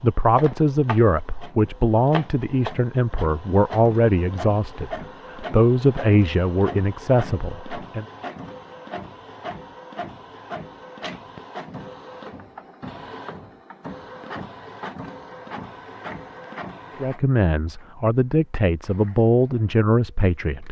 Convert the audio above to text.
The provinces of Europe, which belonged to the Eastern Emperor, were already exhausted. Those of Asia were inaccessible, and recommends are the dictates of a bold and generous patriot.